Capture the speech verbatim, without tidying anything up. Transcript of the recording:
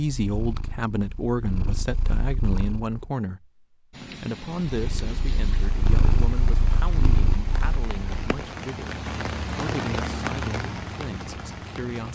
easy old cabinet organ was set diagonally in one corner, and upon this, as we entered, a young woman was pounding and paddling with much vigor, targeting us silent complaints as a curiosity.